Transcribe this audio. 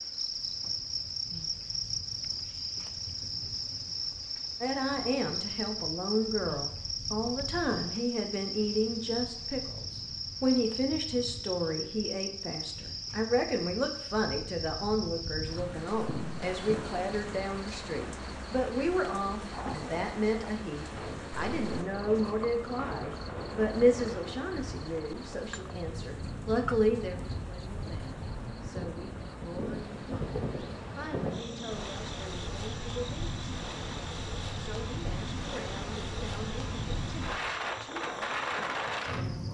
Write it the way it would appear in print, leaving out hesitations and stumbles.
Glad I am to help a lone girl. All the time he had been eating just pickles. When he finished his story, he ate faster. I reckon we looked funny to the onlookers looking on as we clattered down the street. But we were off, and that meant a heap. I didn't know, nor did Clive, but Mrs. O'Shaughnessy knew, so she answered. Luckily, there was plenty of that, so we roared. Finally, he told us when he came to the beach. So we asked around and found it.